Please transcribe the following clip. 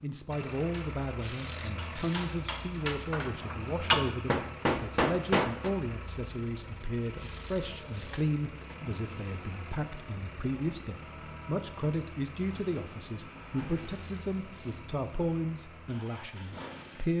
In spite of all the bad weather and the tons of seawater which had washed over them, the sledges and all the accessories appeared as fresh and clean as if they had been packed on the previous day. Much credit is due to the officers who protected them with tarpaulins and lashings, pierced